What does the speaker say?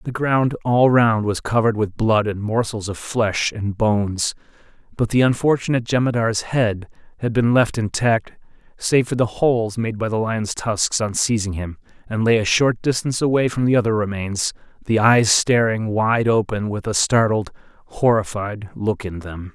The ground all round was covered with blood and morsels of flesh and bones, but the unfortunate Jemadar's head had been left intact, save for the holes made by the lion's tusks on seizing him, and lay a short distance away from the other remains, the eyes staring wide open with a startled, horrified look in them.